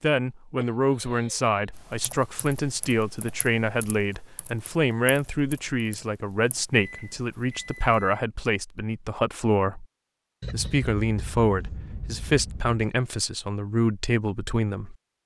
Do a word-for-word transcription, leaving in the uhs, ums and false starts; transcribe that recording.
Then, when the rogues were inside, I struck flint and steel to the train I had laid, and flame ran through the trees like a red snake until it reached the powder I had placed beneath the hut floor. The speaker leaned forward, his fist pounding emphasis on the rude table between them.